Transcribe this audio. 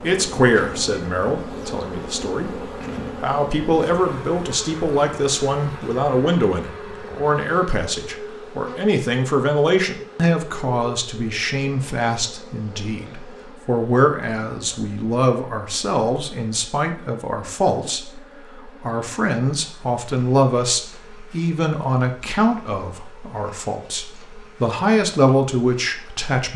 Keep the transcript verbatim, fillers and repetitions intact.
"It's queer," said Merrill, telling me the story. "How people ever built a steeple like this one without a window in it, or an air passage, or anything for ventilation. I have cause to be shamefast indeed. For whereas we love ourselves in spite of our faults, our friends often love us even on account of our faults. The highest level to which attachment